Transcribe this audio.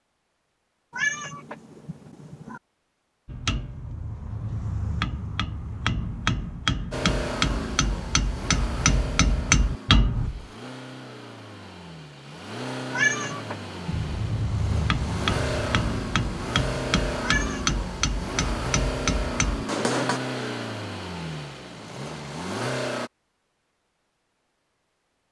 (no speech)